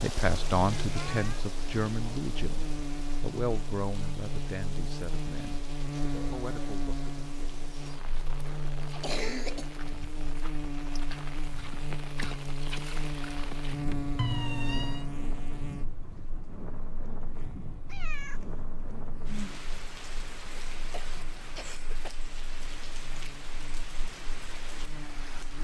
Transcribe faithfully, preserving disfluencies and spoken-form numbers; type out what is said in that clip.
They passed on to the tents of the German Legion, a well-grown and rather dandy set of men, with a poetical look